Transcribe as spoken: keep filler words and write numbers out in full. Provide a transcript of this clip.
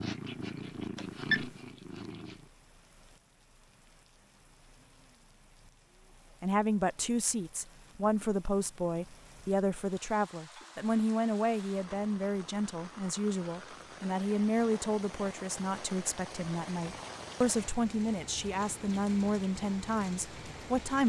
And having but two seats, one for the postboy, the other for the traveler, that when he went away he had been very gentle, as usual, and that he had merely told the portress not to expect him that night. In the course of twenty minutes she asked the nun more than ten times, "What time